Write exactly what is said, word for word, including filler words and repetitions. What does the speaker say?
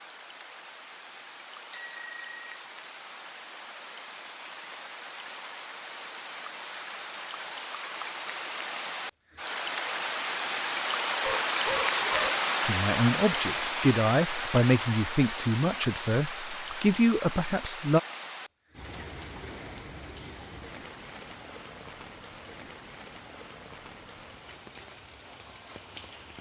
An object, did I, by making you think too much at first, give you a perhaps large...